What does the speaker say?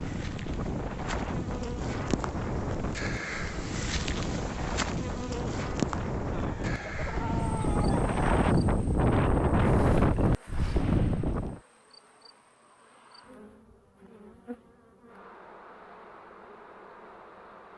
(no speech)